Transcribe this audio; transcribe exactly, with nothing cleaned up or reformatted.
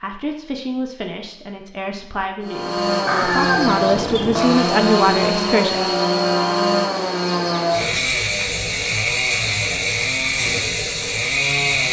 After its fishing was finished and its air supply renewed, the Fokker Nautilus would resume its underwater excursion.